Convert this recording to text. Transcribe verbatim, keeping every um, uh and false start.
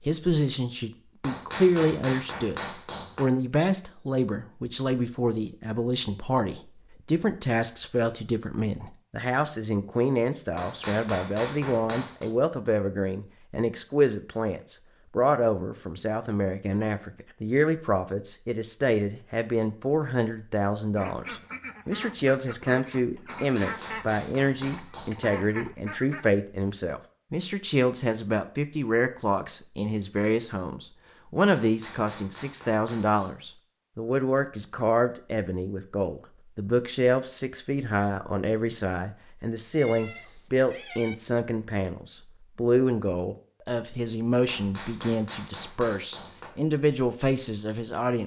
his position should be clearly understood. For in the vast labor which lay before the Abolition Party, different tasks fell to different men. The house is in Queen Anne style, surrounded by velvety lawns, a wealth of evergreen and exquisite plants, brought over from South America and Africa. The yearly profits, it is stated, have been four hundred thousand dollars. Mister Childs has come to eminence by energy, integrity, and true faith in himself. Mister Childs has about fifty rare clocks in his various homes, one of these costing six thousand dollars. The woodwork is carved ebony with gold. The bookshelves six feet high on every side, and the ceiling built in sunken panels, blue and gold. Of his emotion began to disperse. Individual faces of his audience